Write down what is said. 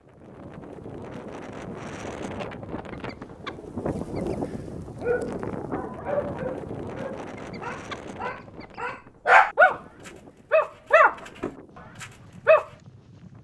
(no speech)